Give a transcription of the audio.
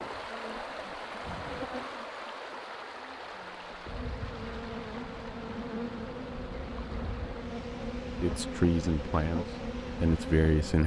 It's trees and plants, and it's various in